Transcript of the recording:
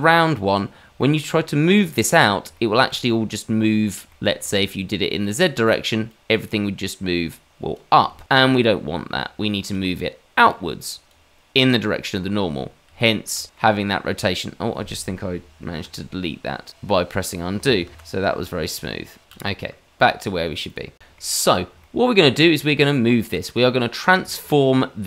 round one, when you try to move this out, it will actually all just move. Let's say if you did it in the Z direction, everything would just move, well, up. And we don't want that. We need to move it outwards in the direction of the normal. Hence, having that rotation. Oh, I just think I managed to delete that by pressing undo. So that was very smooth. Okay, back to where we should be. So, what we're going to do is we're going to move this. We are going to transform